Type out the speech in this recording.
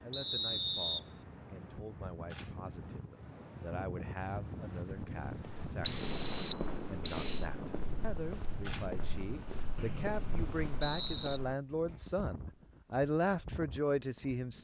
I let the night fall, and told my wife positively that I would have another calf to sacrifice, and not that. "Rather," replied she, "the calf you bring back is our landlord's son." I laughed for joy to see him